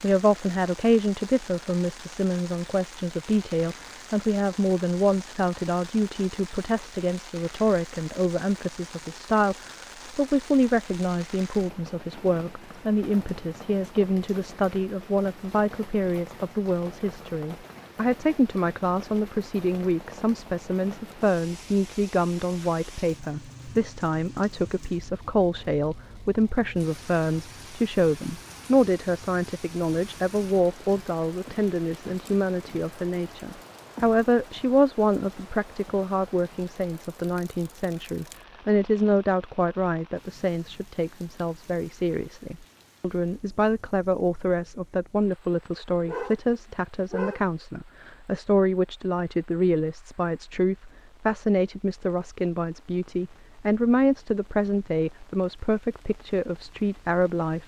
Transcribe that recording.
We have often had occasion to differ from Mr. Symonds on questions of detail, and we have more than once felt it our duty to protest against the rhetoric and over-emphasis of his style, but we fully recognize the importance of his work and the impetus he has given to the study of one of the vital periods of the world's history. I had taken to my class on the preceding week some specimens of ferns neatly gummed on white paper. This time I took a piece of coal shale with impressions of ferns to show them. Nor did her scientific knowledge ever warp or dull the tenderness and humanity of her nature. However, she was one of the practical, hard-working saints of the 19th century, and it is no doubt quite right that the saints should take themselves very seriously. Children is by the clever authoress of that wonderful little story Flitters, Tatters, and the Counsellor, a story which delighted the realists by its truth, fascinated Mr. Ruskin by its beauty, and remains to the present day the most perfect picture of street Arab life